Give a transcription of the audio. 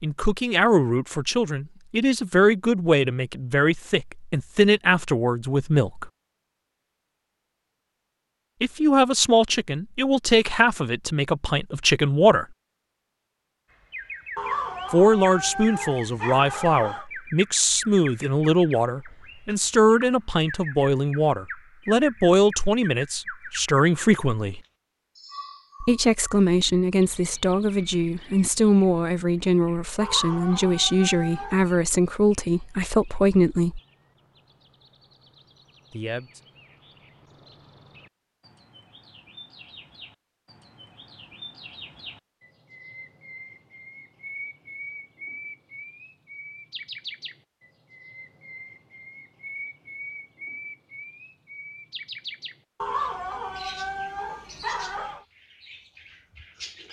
In cooking arrowroot for children, it is a very good way to make it very thick and thin it afterwards with milk. If you have a small chicken, it will take half of it to make a pint of chicken water. 4 large spoonfuls of rye flour, mixed smooth in a little water, and stirred in a pint of boiling water. Let it boil 20 minutes, stirring frequently. Each exclamation against this dog of a Jew, and still more every general reflection on Jewish usury, avarice and cruelty, I felt poignantly. The ebbed.